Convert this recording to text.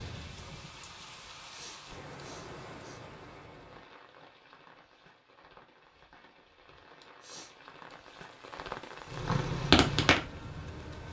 (no speech)